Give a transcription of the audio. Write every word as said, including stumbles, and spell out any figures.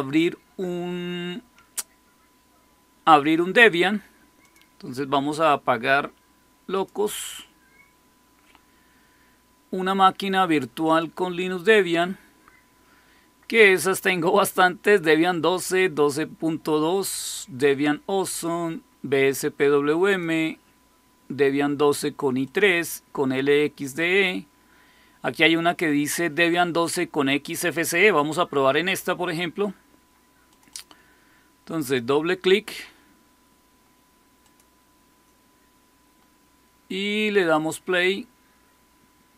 abrir un abrir un Debian. Entonces vamos a apagar locos, una máquina virtual con Linux Debian, que esas tengo bastantes: Debian doce, doce punto dos, Debian Ozone, B S P W M, Debian doce con i tres, con L X D E. Aquí hay una que dice Debian doce con X F C E. Vamos a probar en esta, por ejemplo. Entonces doble clic y le damos play.